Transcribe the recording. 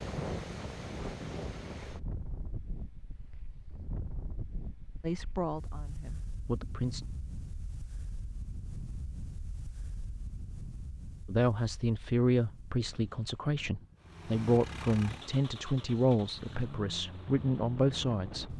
Lay sprawled on him. What the prince... Thou hast the inferior priestly consecration. They brought from 10 to 20 rolls of papyrus written on both sides.